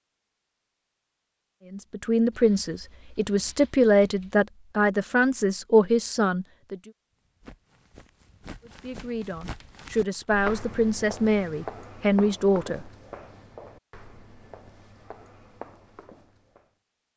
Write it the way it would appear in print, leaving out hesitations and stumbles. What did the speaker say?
between the princes, it was stipulated that either Francis or his son, the Duke, would be agreed on, should espouse the Princess Mary, Henry's daughter.